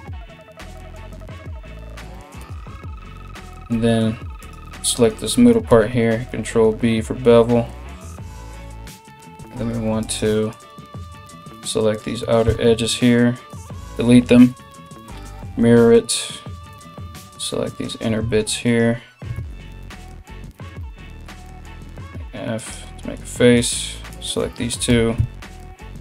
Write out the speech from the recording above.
And then select this middle part here, Control B for bevel. Then we want to select these outer edges here, delete them, mirror it, select these inner bits here, F to make a face, select these two,